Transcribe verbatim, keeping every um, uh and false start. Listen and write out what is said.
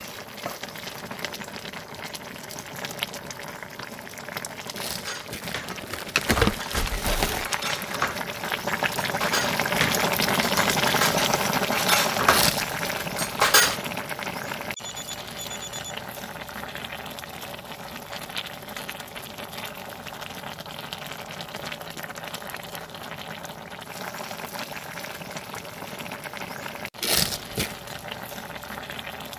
(no speech)